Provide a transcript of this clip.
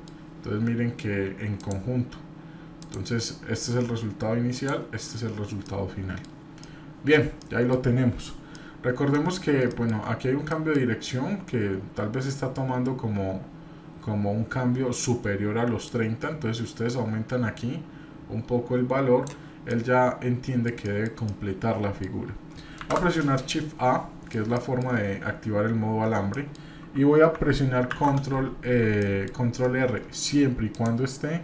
Entonces miren que en conjunto. Entonces este es el resultado inicial, este es el resultado final. Bien, ya ahí lo tenemos. Recordemos que, bueno, aquí hay un cambio de dirección que tal vez está tomando como un cambio superior a los 30. Entonces si ustedes aumentan aquí un poco el valor, él ya entiende que debe completar la figura. Voy a presionar Shift A, que es la forma de activar el modo alambre, y voy a presionar Control R siempre y cuando esté